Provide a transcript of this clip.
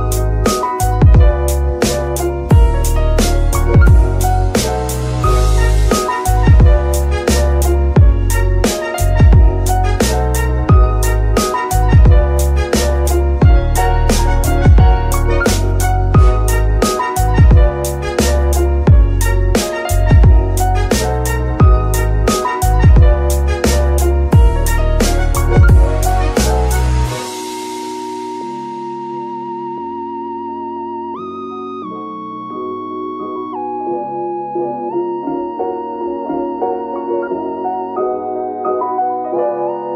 (no speech)